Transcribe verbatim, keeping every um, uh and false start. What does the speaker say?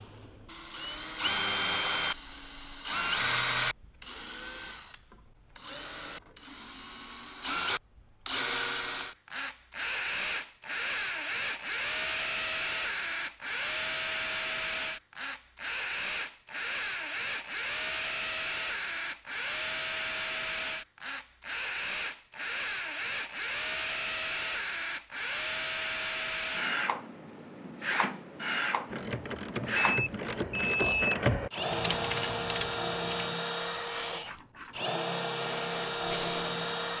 (no speech)